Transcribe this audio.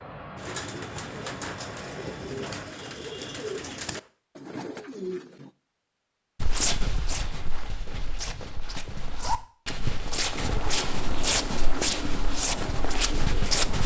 (no speech)